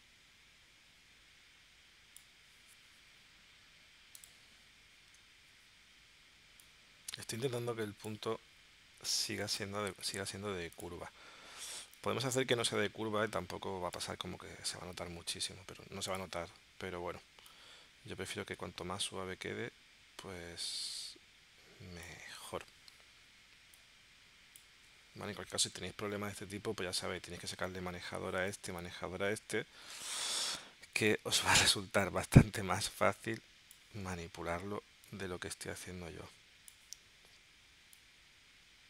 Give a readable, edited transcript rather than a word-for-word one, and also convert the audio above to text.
Estoy intentando que el punto siga siendo de curva. Podemos hacer que no sea de curva y tampoco va a pasar como que se va a notar muchísimo, pero no se va a notar. Pero bueno, yo prefiero que cuanto más suave quede, pues mejor. Vale, en cualquier caso, si tenéis problemas de este tipo, pues ya sabéis, tenéis que sacarle manejador a este, que os va a resultar bastante más fácil manipularlo de lo que estoy haciendo yo.